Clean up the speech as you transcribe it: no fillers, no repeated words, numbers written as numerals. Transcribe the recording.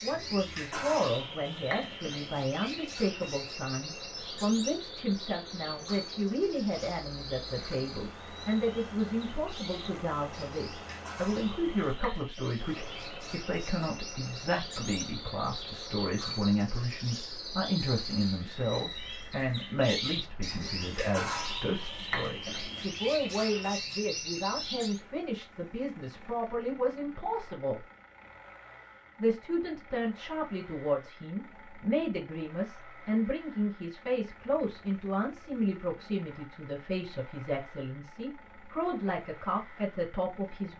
What was his quarrel when he actually, by unmistakable signs, convinced himself now that he really had enemies at the table, and that it was impossible to doubt of it? I will include here a couple of stories which, if they cannot exactly be classed as stories of warning apparitions, are interesting in themselves, and may at least be considered as ghost stories. To go away like this without having finished the business properly was impossible. The student turned sharply towards him, made a grimace, and bringing his face close into unseemly proximity to the face of His Excellency, crowed like a cock at the top of his